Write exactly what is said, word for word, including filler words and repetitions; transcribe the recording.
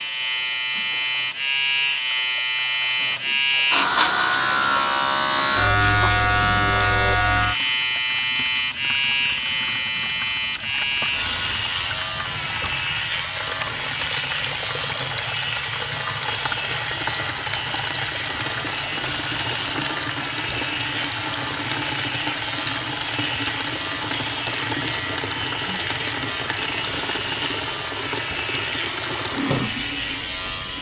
(no speech)